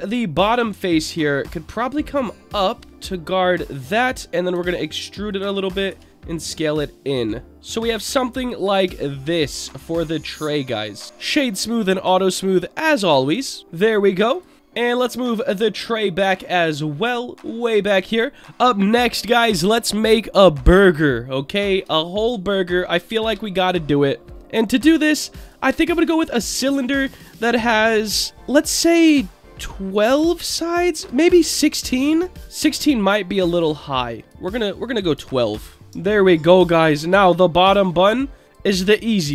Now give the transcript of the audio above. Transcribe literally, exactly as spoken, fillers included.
the bottom face here could probably come up to guard that, and then we're going to extrude it a little bit and scale it in. So we have something like this for the tray, guys. Shade smooth and auto smooth as always. There we go. And let's move the tray back as well, way back here. Up next, guys, let's make a burger, okay? A whole burger. I feel like we gotta do it. And to do this, I think I'm gonna go with a cylinder that has, let's say, twelve sides? Maybe sixteen? sixteen might be a little high. We're gonna, we're gonna go twelve. There we go, guys. Now, the bottom bun is the easy